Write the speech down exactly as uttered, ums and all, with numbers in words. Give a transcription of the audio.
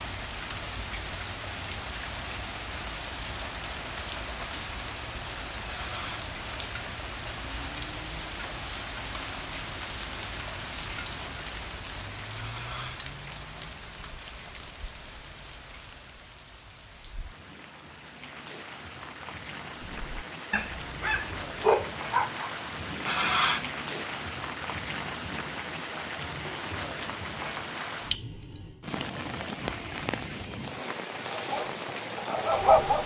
Wow.